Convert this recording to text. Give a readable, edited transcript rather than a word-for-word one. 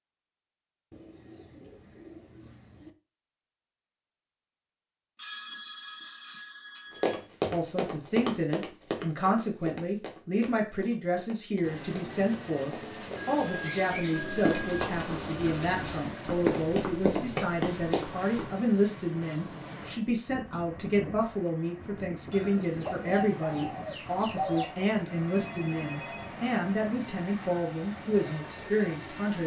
All sorts of things in it, and consequently leave my pretty dresses here to be sent for, all but the Japanese silk which happens to be in that trunk, although it was decided that a party of enlisted men should be sent out to get buffalo meat for Thanksgiving dinner for everybody, officers and enlisted men, and that Lieutenant Baldwin, who is an experienced hunter,